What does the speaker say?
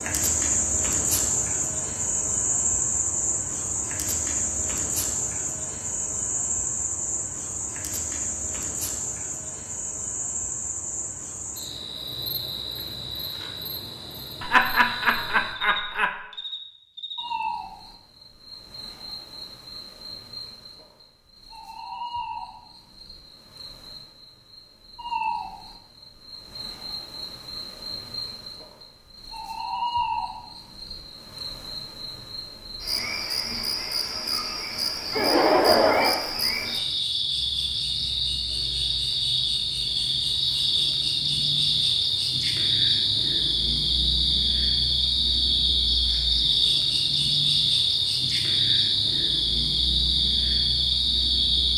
(no speech)